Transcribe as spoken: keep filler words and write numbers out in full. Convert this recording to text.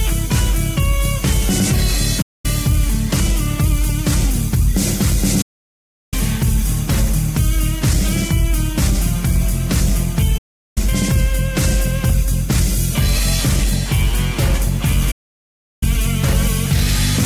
(no speech)